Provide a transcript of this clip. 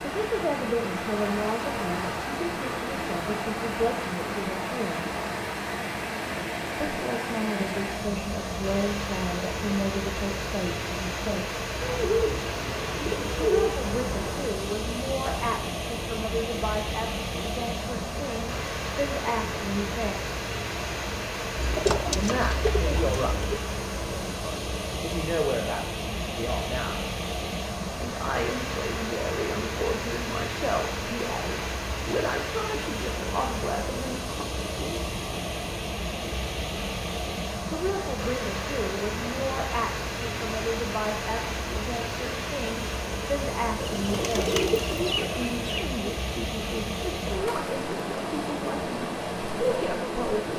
Se você quiser ver uma história nova, this was my extension of Rose Town that promoted the first stage of the state. The original too was more atmosphere from other device after the dance was seen than after the dance. And that is your right. If you know whereabouts we are now. And I am very unfortunate myself, he added, when I tried to get the autograph of his costume. The real business too was more atmosphere from other device after the dance was seen than after the dance. People like you can't propose